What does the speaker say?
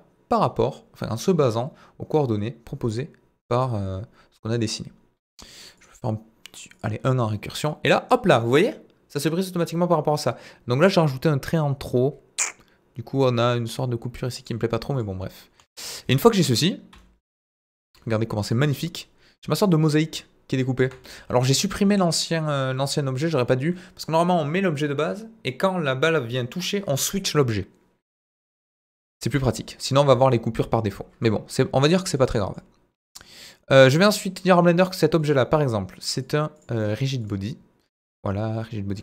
par rapport, enfin en se basant aux coordonnées proposées par ce qu'on a dessiné. Je vais faire un petit, allez, 1 en récursion. Et là, hop là, vous voyez, ça se brise automatiquement par rapport à ça. Donc là, j'ai rajouté un trait en trop. Du coup, on a une sorte de coupure ici qui me plaît pas trop, mais bon, bref. Et une fois que j'ai ceci, regardez comment c'est magnifique. J'ai ma sorte de mosaïque qui est découpée. Alors j'ai supprimé l'ancien objet, j'aurais pas dû, parce que normalement on met l'objet de base, et quand la balle vient toucher, on switch l'objet. C'est plus pratique, sinon on va avoir les coupures par défaut. Mais bon, on va dire que c'est pas très grave. Je vais ensuite dire à Blender que cet objet-là, par exemple, c'est un rigid body. Voilà, rigid body